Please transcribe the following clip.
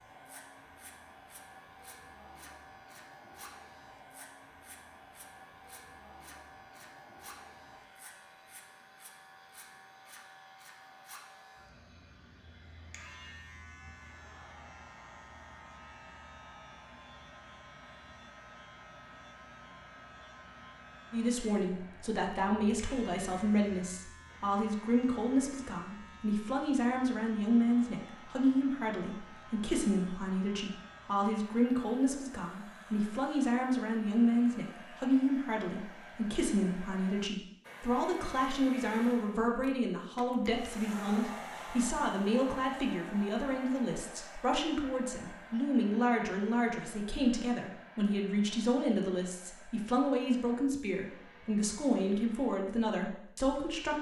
This warning, so that thou mayest hold thyself in readiness. All his grim coldness was gone, and he flung his arms around the young man's neck, hugging him heartily and kissing him on either cheek. All his grim coldness was gone, and he flung his arms around the young man's neck, hugging him heartily and kissing him on either cheek. For all the clashing of his armour reverberating in the hollow depths of his helmet, he saw the mail-clad figure from the other end of the lists, rushing towards him, looming larger and larger as they came together. When he had reached his own end of the lists, he flung away his broken spear, and Gascoigne came forward with another, so constructed